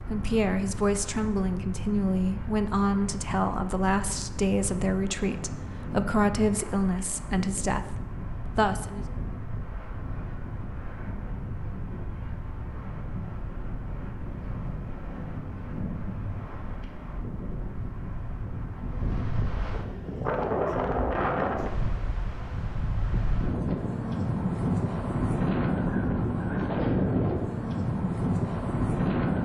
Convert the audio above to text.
When Pierre, his voice trembling continually, went on to tell of the last days of their retreat, of Karatev's illness and his death. Thus,